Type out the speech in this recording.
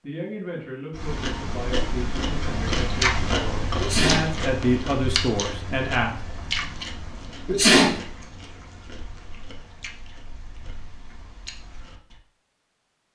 The young inventor looks over the supply of food and at the other stores and asks,